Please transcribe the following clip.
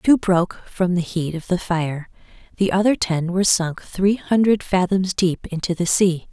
2 broke from the heat of the fire. The other 10 were sunk 300 fathoms deep into the sea.